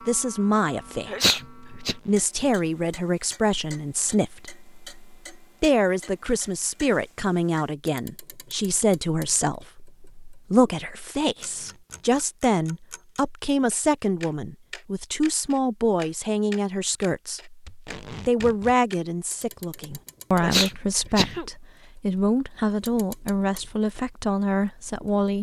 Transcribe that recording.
This is my affair." Miss Terry read her expression and sniffed. "There is the Christmas spirit coming out again," she said to herself. "Look at her face." Just then, up came a second woman, with 2 small boys hanging at her skirts. They were ragged and sick-looking. "With respect, it won't have at all a restful effect on her," said Wally.